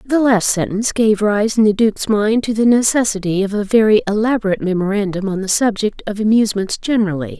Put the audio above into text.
The last sentence gave rise in the Duke's mind to the necessity of a very elaborate memorandum on the subject of amusements generally.